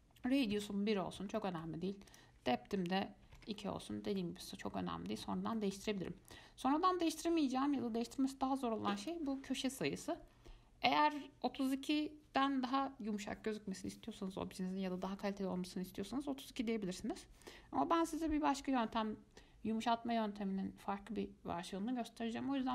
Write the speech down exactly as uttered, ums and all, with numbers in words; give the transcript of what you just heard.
Radius'um bir olsun, çok önemli değil. Depth'im de iki olsun. Dediğim gibi çok önemli değil. Sonradan değiştirebilirim. Sonradan değiştiremeyeceğim ya da değiştirmesi daha zor olan şey bu köşe sayısı. Eğer otuz ikiden daha yumuşak gözükmesini istiyorsanız objenizin ya da daha kaliteli olmasını istiyorsanız otuz iki diyebilirsiniz. Ama ben size bir başka yöntem, yumuşatma yönteminin farklı bir versiyonunu göstereceğim. O yüzden